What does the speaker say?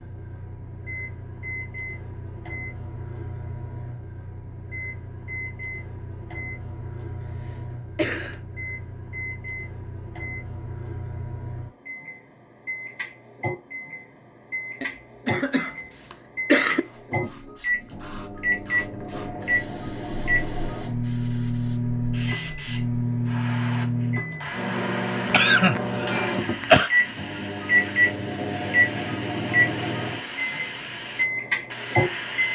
(no speech)